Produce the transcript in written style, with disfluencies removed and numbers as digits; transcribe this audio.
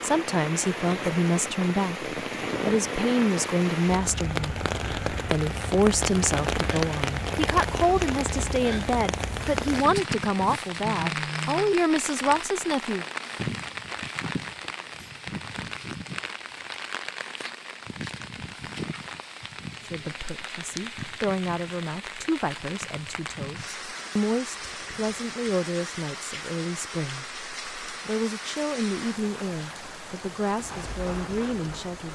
Sometimes he felt that he must turn back, that his pain was going to master him. Then he forced himself to go on. He caught cold and has to stay in bed, but he wanted to come awful bad. Oh, you're Mrs. Ross's nephew. Said the pert pussy, throwing out of her mouth 2 vipers and 2 toes. Moist, pleasantly odorous nights of early spring. There was a chill in the evening air, but the grass was growing green and sheltered